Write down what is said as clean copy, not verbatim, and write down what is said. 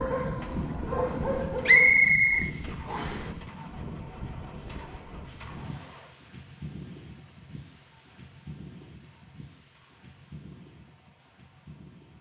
(no speech)